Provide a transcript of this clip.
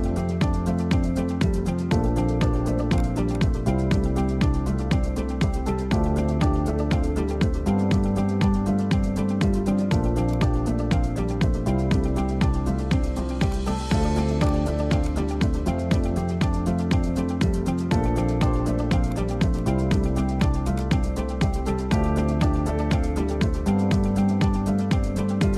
(no speech)